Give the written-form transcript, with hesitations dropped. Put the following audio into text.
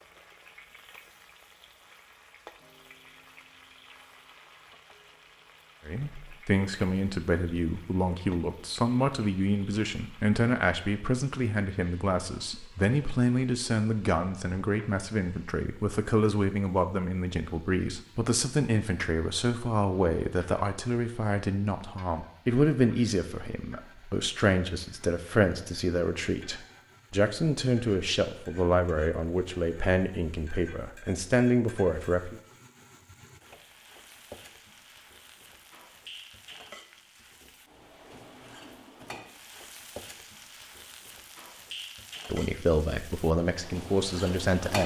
Okay. Things coming into better view, Longhill looked somewhat to the Union position, and Turner Ashby presently handed him the glasses. Then he plainly discerned the guns and a great mass of infantry, with the colours waving above them in the gentle breeze. But the Southern infantry were so far away that the artillery fire did not harm. It would have been easier for him, or strangers instead of friends, to see their retreat. Jackson turned to a shelf of the library on which lay pen, ink, and paper, and standing before it rapidly. When he fell back before the Mexican forces under Santa Anna,